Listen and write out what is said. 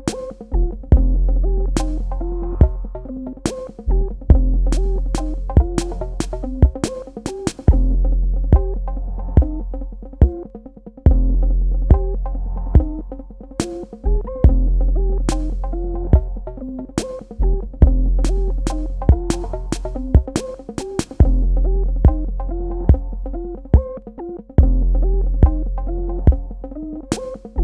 (no speech)